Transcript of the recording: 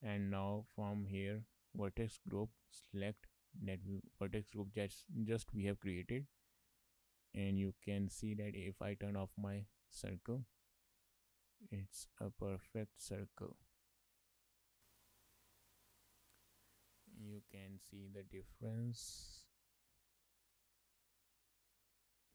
and now from here vertex group, select that vertex group just we have created, and you can see that if I turn off my circle, it's a perfect circle. You can see the difference.